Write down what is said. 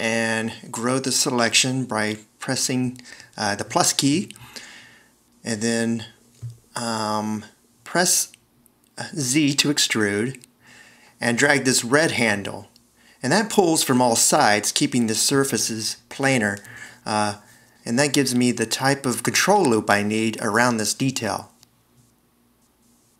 and grow the selection by pressing the plus key, and then press Z to extrude and drag this red handle, and that pulls from all sides, keeping the surfaces planar, and that gives me the type of control loop I need around this detail.